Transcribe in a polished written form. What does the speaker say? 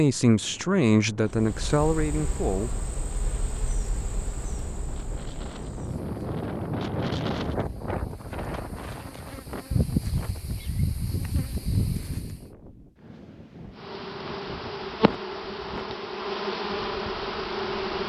It seems strange that an accelerating fall